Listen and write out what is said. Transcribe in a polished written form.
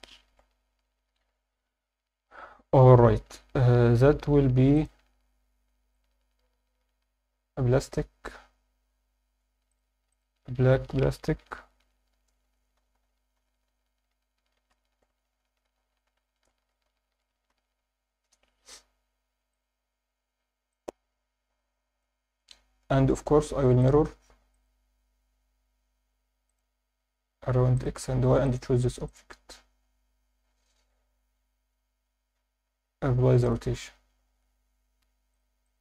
alright, that will be a plastic, black plastic, and of course I will mirror around X and Y and choose this object, apply the rotation.